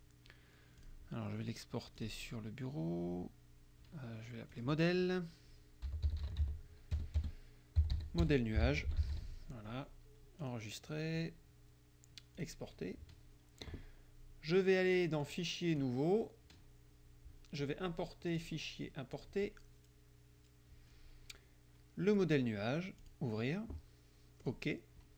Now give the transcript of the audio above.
Alors je vais l'exporter sur le bureau. Je vais l'appeler modèle. Modèle nuage. Voilà. Enregistrer. Exporter. Je vais aller dans fichier nouveau. Je vais importer fichier importer. Le modèle nuage. Ouvrir. OK.